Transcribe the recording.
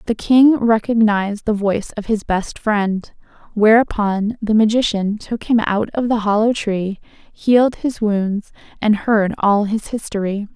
The king recognized the voice of his best friend, whereupon the magician took him out of the hollow tree, healed his wounds, and heard all his history.